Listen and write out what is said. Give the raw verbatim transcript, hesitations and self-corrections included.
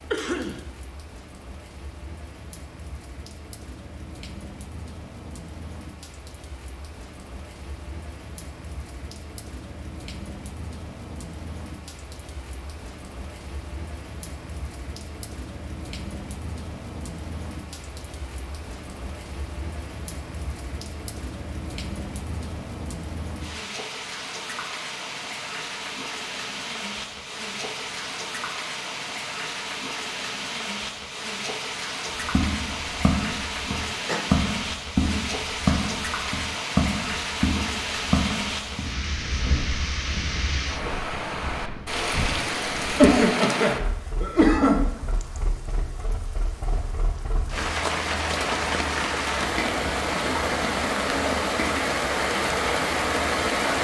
(no speech)